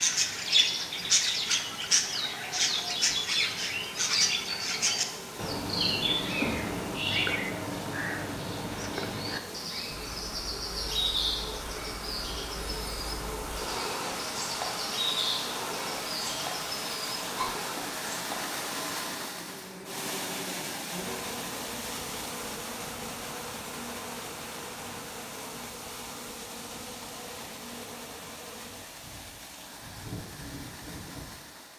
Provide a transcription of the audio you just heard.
(no speech)